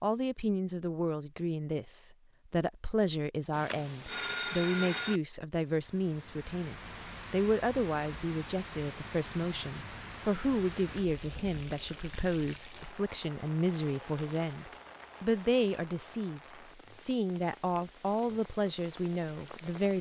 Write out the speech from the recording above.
All the opinions of the world agree in this, that pleasure is our end, though we make use of diverse means to attain it. They would otherwise be rejected at the first motion. For who would give ear to him that should propose affliction and misery for his end? But they are deceived, seeing that of all the pleasures we know, the very